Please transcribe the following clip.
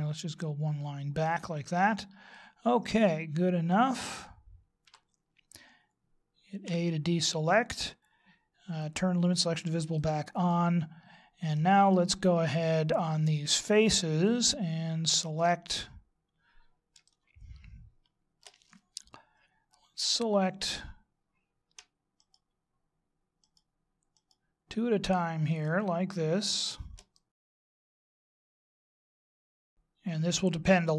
Let's just go one line back like that. Okay, good enough. Hit A to deselect. Turn limit selection to visible back on. And now let's go ahead on these faces and select two at a time here like this. And this will depend a